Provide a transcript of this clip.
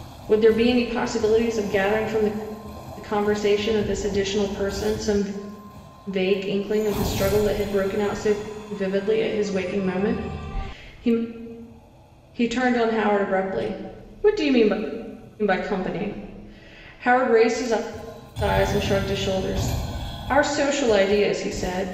Would there be any possibilities of gathering from the conversation of this additional person some vague inkling of the struggle that had broken out so vividly at his waking moment? He turned on Howard abruptly. What do you mean by company? Howard raised his eyes and shrugged his shoulders. Our social ideas, he said,